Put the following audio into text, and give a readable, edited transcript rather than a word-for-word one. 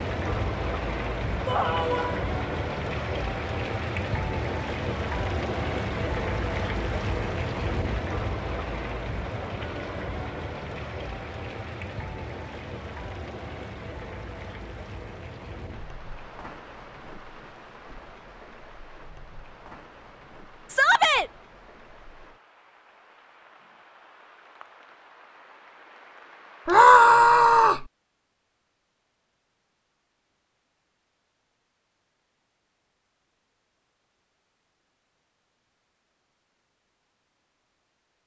(no speech)